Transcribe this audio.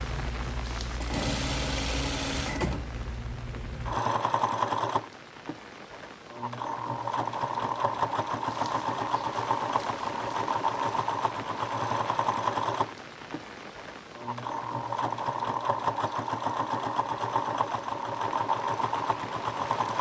(no speech)